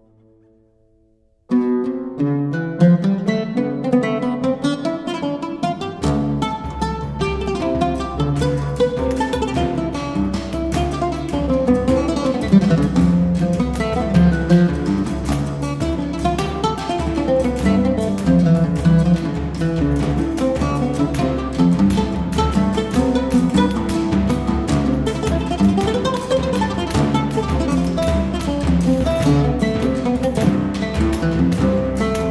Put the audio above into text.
(no speech)